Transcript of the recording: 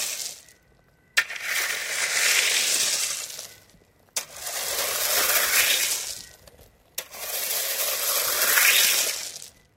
(no speech)